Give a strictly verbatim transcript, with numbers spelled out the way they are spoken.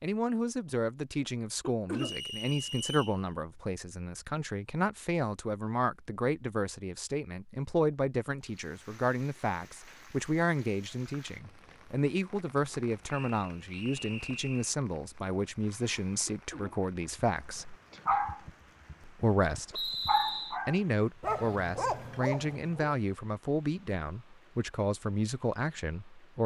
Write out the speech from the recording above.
Anyone who has observed the teaching of school music in any considerable number of places in this country cannot fail to have remarked the great diversity of statement employed by different teachers regarding the facts which we are engaged in teaching, and the equal diversity of terminology used in teaching the symbols by which musicians seek to record these facts. Or rest. Any note or rest ranging in value from a full beat down, which calls for musical action,